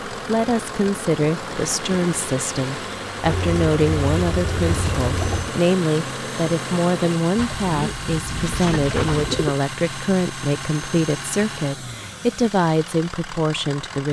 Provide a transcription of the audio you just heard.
Let us consider the Stern system, after noting one other principle, namely, that if more than one path is presented in which an electric current may complete its circuit, it divides in proportion to the